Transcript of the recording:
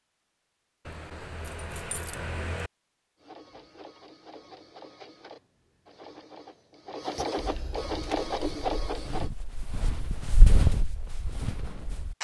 (no speech)